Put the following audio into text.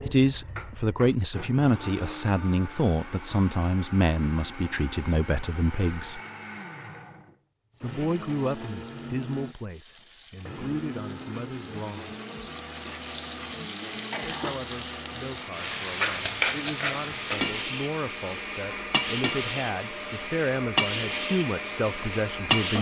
It is, for the greatness of humanity, a saddening thought that sometimes men must be treated no better than pigs. The boy grew up in this dismal place and brooded on his mother's wrongs. There was, however, no cause for alarm. It was not a stumble, nor a false step, and if it had, the fair Amazon had too much self-possession to have been